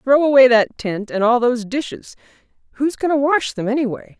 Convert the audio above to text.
Throw away that tent and all those dishes. Who's going to wash them anyway?